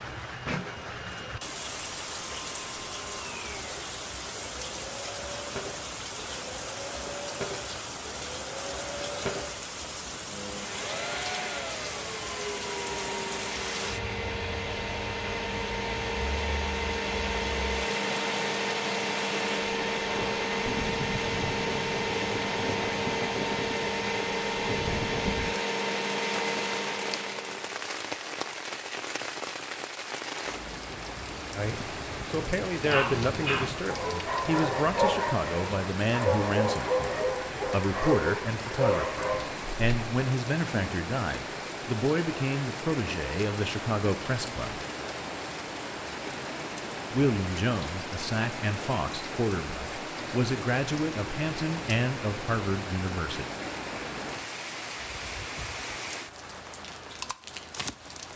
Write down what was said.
Right? So apparently there had been nothing to disturb him. He was brought to Chicago by the man who ransomed him, a reporter and photographer. And when his benefactor died, the boy became the protege of the Chicago Press Club. William Jones, a Sac and Fox quarterback, was a graduate of Hampton and of Harvard University.